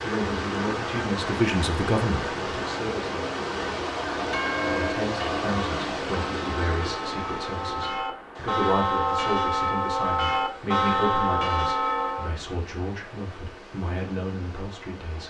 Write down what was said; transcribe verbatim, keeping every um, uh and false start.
The multitudinous divisions of the government, services, tens of thousands working for various secret services. With the rifle of the soldier sitting beside me made me open my eyes, and I saw George Milford, whom I had known in the Pearl Street days.